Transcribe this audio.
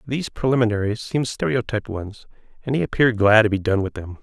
These preliminaries seemed stereotyped ones, and he appeared glad to be done with them.